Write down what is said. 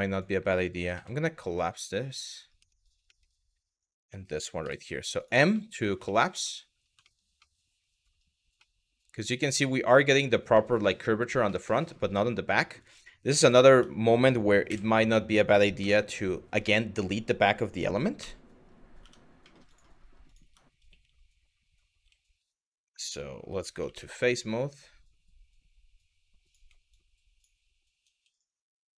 Might not be a bad idea. I'm gonna collapse this. And this one right here. So M to collapse. Because you can see we are getting the proper like curvature on the front, but not on the back. This is another moment where it might not be a bad idea to, again, delete the back of the element. So let's go to face mode.